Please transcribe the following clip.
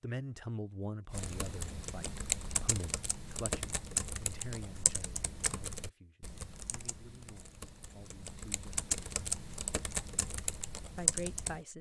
The men tumbled one upon the other in fight, pummeled, clutching, and tearing at each other with violent confusion. They made little noise, all being too desperate. By great vices.